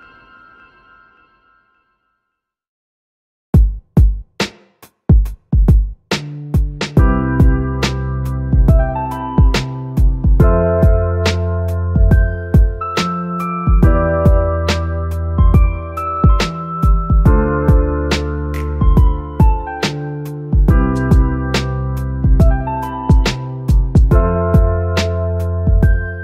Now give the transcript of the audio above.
(no speech)